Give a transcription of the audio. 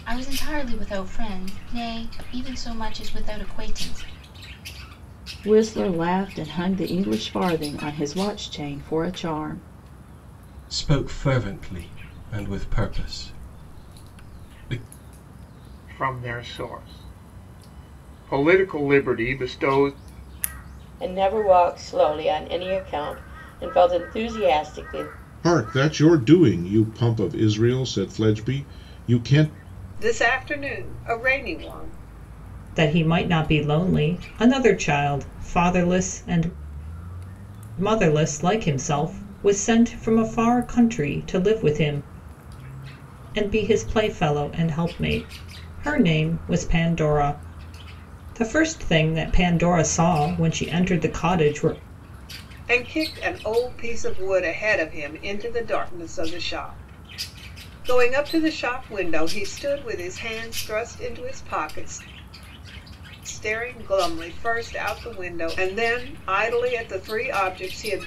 I was entirely without friend, nay, even so much as without acquaintance. Whistler laughed and hung the English farthing on his watch chain for a charm. Spoke fervently and with purpose. From their source. Political liberty bestows and never walked slowly on any account, and felt enthusiastically. Hark, that's your doing, you pump of Israel, said Fledgeby. You can't. This afternoon, a rainy one. That he might not be lonely, another child, fatherless and motherless like himself, was sent from a far country to live with him and be his playfellow and helpmate. Her name was Pandora. The first thing that Pandora saw when she entered the cottage were and kicked an old piece of wood ahead of him into the darkness of the shop. Going up to the shop window, he stood with his hands thrust into his pockets, staring glumly first out the window and then idly at the three objects he had